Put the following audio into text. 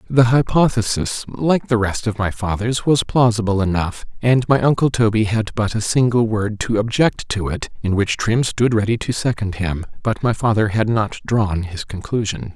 The hypothesis, like the rest of my father's, was plausible enough, and my Uncle Toby had but a single word to object to it, in which Trim stood ready to second him, but my father had not drawn his conclusion.